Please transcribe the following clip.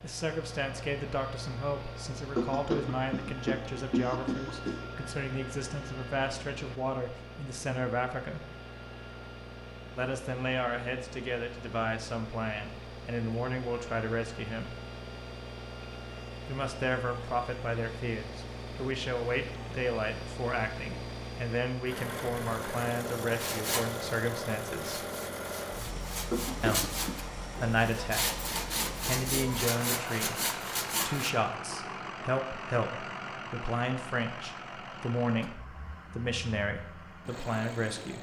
This circumstance gave the doctor some hope, since it recalled to his mind the conjectures of geographers concerning the existence of a vast stretch of water in the center of Africa. Let us then lay our heads together to devise some plan, and in the morning we'll try to rescue him. We must therefore profit by their fears, for we shall await daylight before acting, and then we can form our plans of rescue according to circumstances. Now, a night attack. Kennedy and Jones retreat. 2 shots. Help, help. Reply in French. The morning. The missionary. The plan of rescue.